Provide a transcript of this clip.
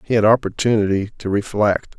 He had opportunity to reflect.